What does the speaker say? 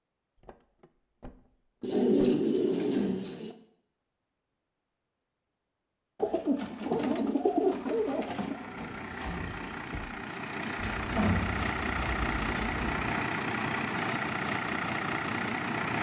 (no speech)